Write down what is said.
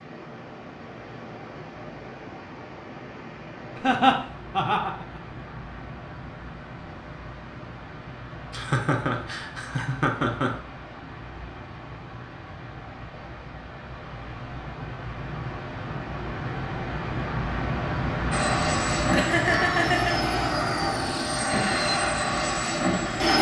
(no speech)